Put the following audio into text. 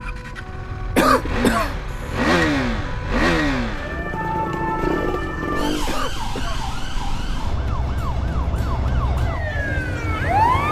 (no speech)